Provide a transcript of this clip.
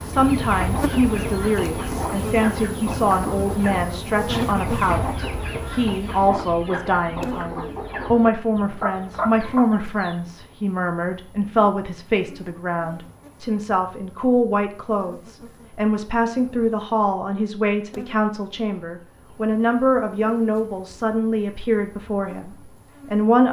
Sometimes he was delirious, and fancied he saw an old man stretched on a pallet. He, also, was dying of hunger. "Oh, my former friends," he murmured, and fell with his face to the ground. Himself in cool white clothes, and was passing through the hall on his way to the council chamber, when a number of young nobles suddenly appeared before him, and one